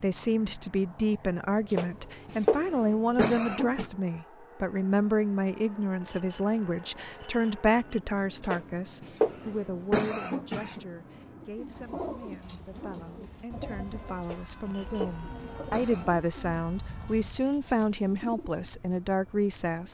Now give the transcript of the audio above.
They seemed to be deep in argument, and finally one of them addressed me, but remembering my ignorance of his language, turned back to Aristarchus, who with a word and a gesture gave some command to the fellow, and turned to follow us from the room. Guided by the sound, we soon found him helpless in a dark recess.